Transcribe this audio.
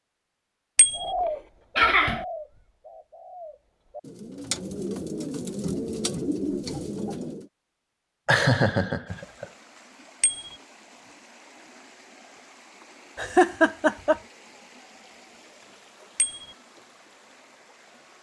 (no speech)